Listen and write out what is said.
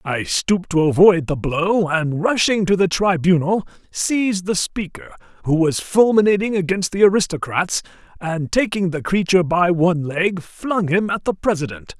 I stooped to avoid the blow, and rushing to the tribunal, seized the speaker, who was fulminating against the aristocrats, and taking the creature by one leg, flung him at the president.